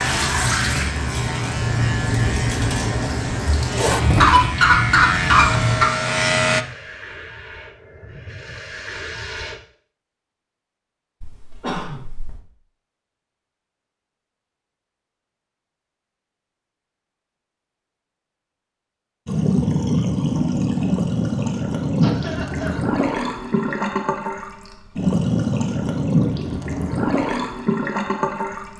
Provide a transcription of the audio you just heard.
(no speech)